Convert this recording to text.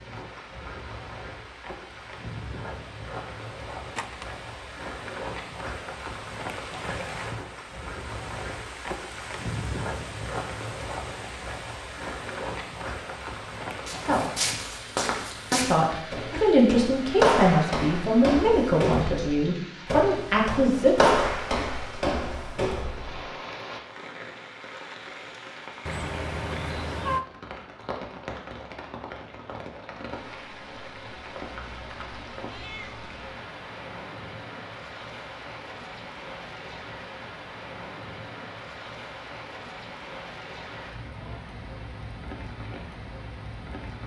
Thought, what an interesting case I must be from a medical point of view. What an acquisition!